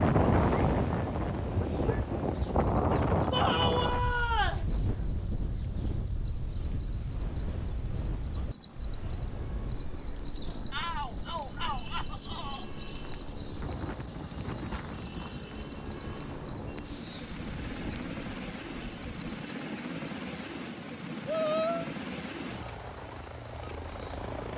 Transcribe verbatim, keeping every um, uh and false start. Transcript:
(no speech)